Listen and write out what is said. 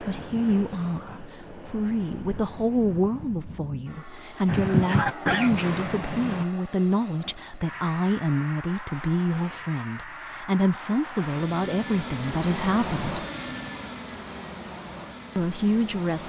But here you are, free, with the whole world before you, and your last danger disappearing with the knowledge that I am ready to be your friend, and am sensible about everything that has happened." A huge rest